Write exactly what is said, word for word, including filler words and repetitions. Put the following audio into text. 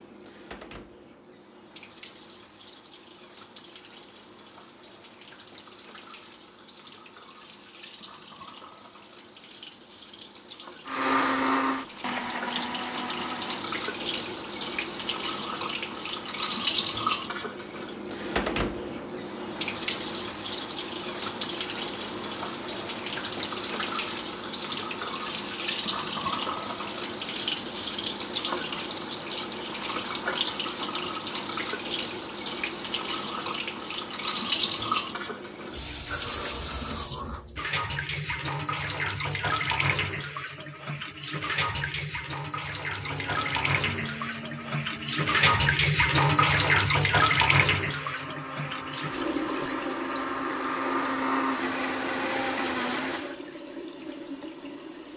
(no speech)